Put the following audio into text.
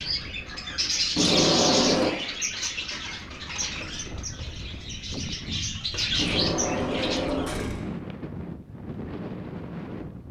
(no speech)